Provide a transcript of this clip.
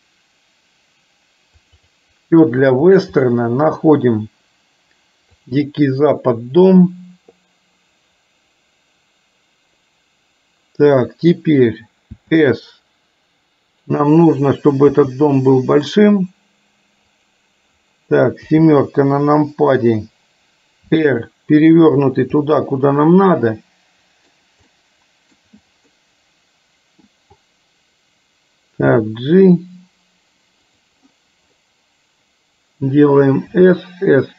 Все для вестерна. Находим Дикий Запад, дом. Так, теперь S. Нам нужно, чтобы этот дом был большим. Так, семерка на нампаде. R перевернутый туда, куда нам надо. Так, G. Делаем S, S